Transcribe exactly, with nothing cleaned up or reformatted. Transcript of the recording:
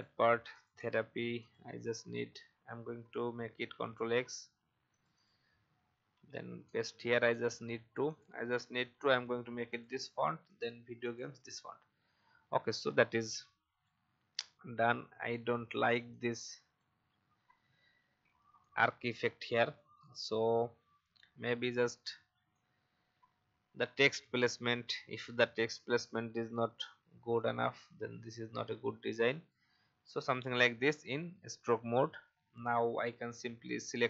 part therapy. I just need, I'm going to make it control X, then paste here. I just need to I just need to I'm going to make it this font, then video games this font. Okay, so that is done. I don't like this arc effect here, so maybe just the text placement. If the text placement is not good enough, then this is not a good design. So something like this in stroke mode. Now I can simply select